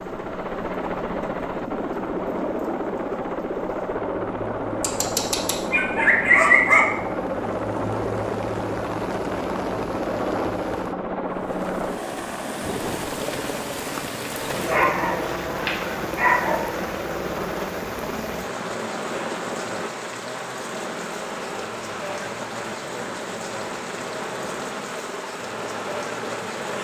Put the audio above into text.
(no speech)